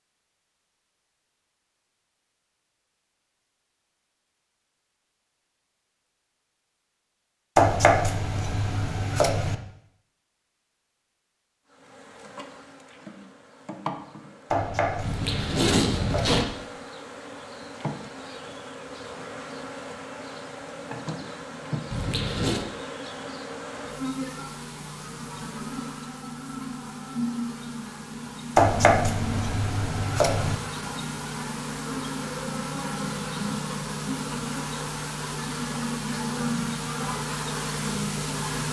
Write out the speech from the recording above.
(no speech)